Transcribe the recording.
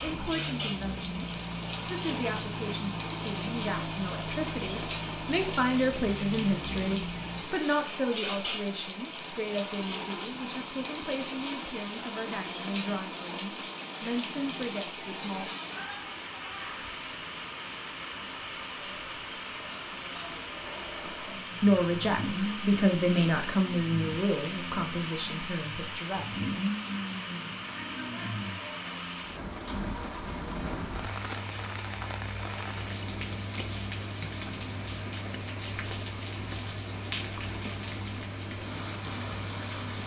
important inventions, such as the applications of steam, gas, and electricity, may find their places in history, but not so the alterations, great as they may be, which have taken place in the appearance of our dining and drawing rooms. Men soon forget to be small. Nor reject, because they may not come within the rules of composition here and picturesque.